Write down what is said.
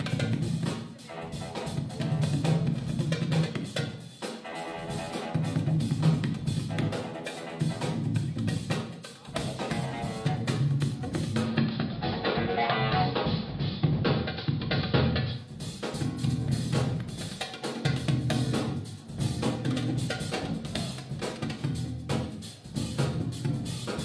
(no speech)